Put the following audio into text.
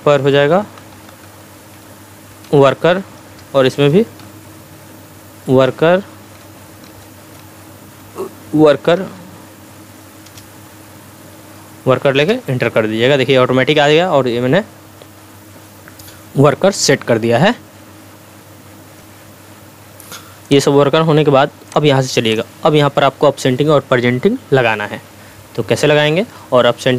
पर हो जाएगा वर्कर, और इसमें भी वर्कर वर्कर वर्कर लेके इंटर कर दीजिएगा। देखिए ऑटोमेटिक आ गया और ये मैंने वर्कर सेट कर दिया है। ये सब वर्कर होने के बाद अब यहाँ से चलिएगा, अब यहाँ पर आपको अपसेंटिंग और प्रेजेंटिंग लगाना है। तो कैसे लगाएंगे और अपसेंट